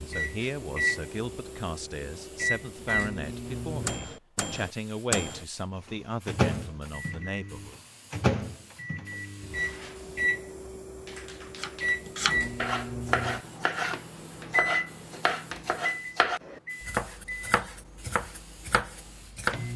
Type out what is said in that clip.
So here was Sir Gilbert Carstairs, 7th Baronet, before me, chatting away to some of the other gentlemen of the neighbourhood.